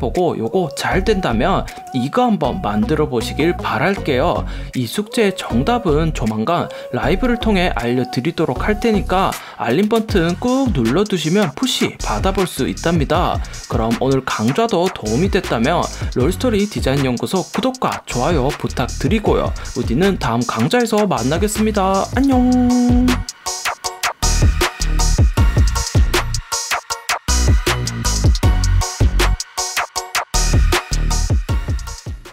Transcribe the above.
보고 요거 잘 된다면 이거 한번 만들어 보시길 바랄게요. 이 숙제의 정답은 조만간 라이브를 통해 알려드리도록 할 테니까 알림 버튼 꾹 눌러두시면 푸시 받아볼 수 있답니다. 그럼 오늘 강좌도 도움이 됐다면 롤스토리 디자인 연구소 구독과 좋아요 부탁드리고요. 우디는 다음 강좌에서 만나겠습니다. 안녕.